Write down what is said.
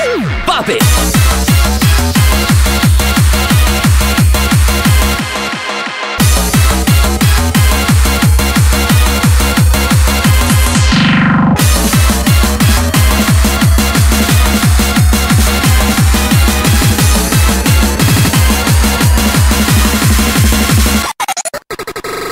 Pop it!